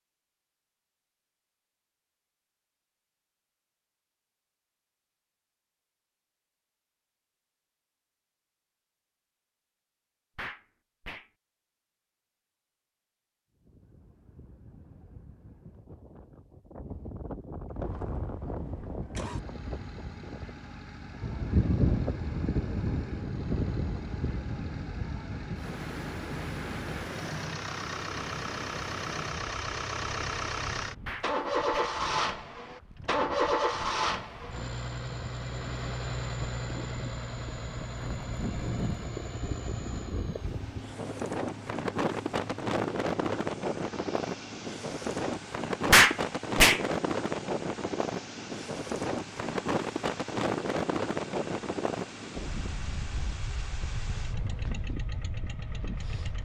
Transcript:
(no speech)